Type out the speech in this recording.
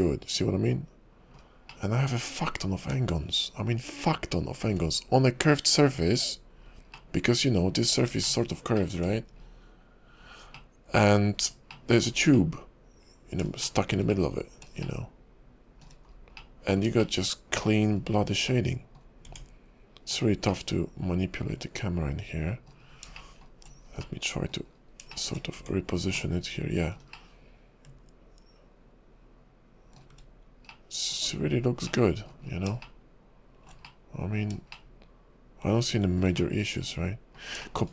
Good, see what I mean? And I have a fuck ton of handguns. I mean, fuck ton of handguns on a curved surface, because, you know, this surface is sort of curved, right? And there's a tube stuck in the middle of it, you know. And you got just clean bloody shading. It's really tough to manipulate the camera in here. Let me try to sort of reposition it here, yeah. It really looks good, you know. I mean, I don't see any major issues, right?